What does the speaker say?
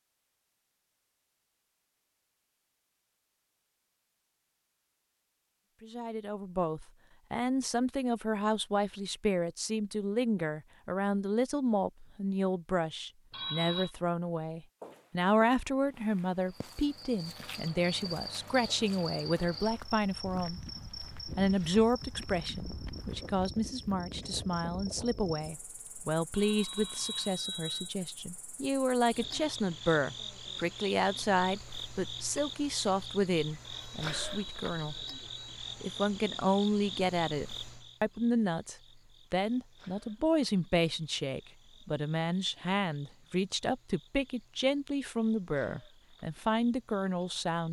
Presided over both, and something of her housewifely spirit seemed to linger around the little mop and the old brush, never thrown away. An hour afterward, her mother peeped in, and there she was, scratching away with her black pinafore on, and an absorbed expression, which caused Mrs. March to smile and slip away, well pleased with the success of her suggestion. You were like a chestnut burr, prickly outside, but silky soft within, and a sweet kernel. If one can only get at it. Ripen the nut. Then, not a boy's impatient shake, but a man's hand reached up to pick it gently from the burr and find the kernel sound